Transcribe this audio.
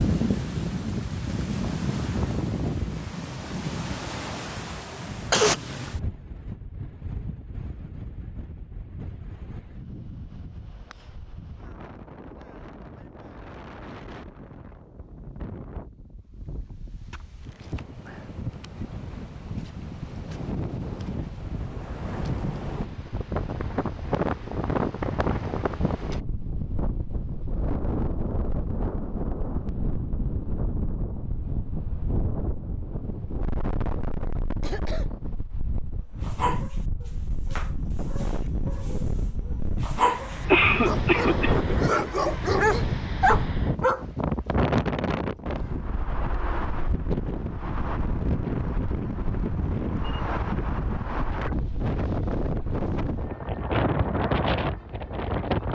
(no speech)